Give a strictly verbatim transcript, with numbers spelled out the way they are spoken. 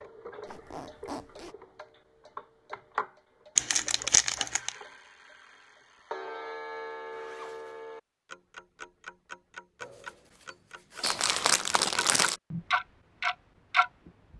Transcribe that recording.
(no speech)